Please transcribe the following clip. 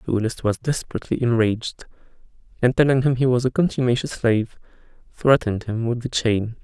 Oonist was desperately enraged, and telling him he was a contumacious slave, threatened him with the chain.